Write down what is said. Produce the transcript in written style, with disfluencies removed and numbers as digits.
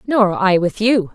Nor I with you.